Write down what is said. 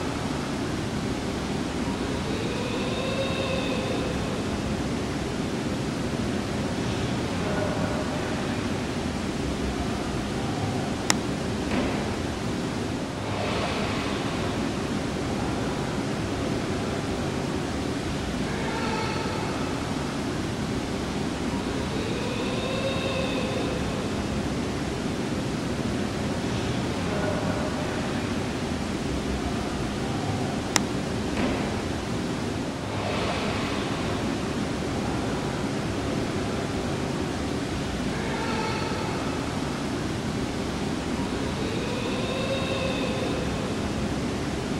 (no speech)